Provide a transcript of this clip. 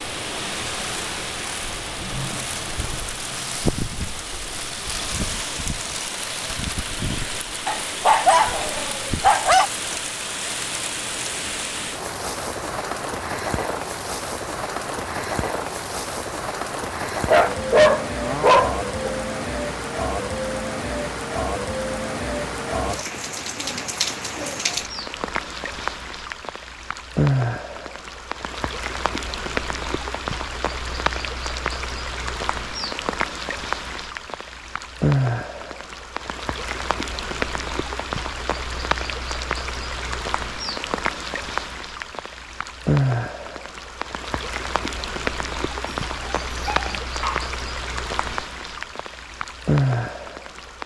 (no speech)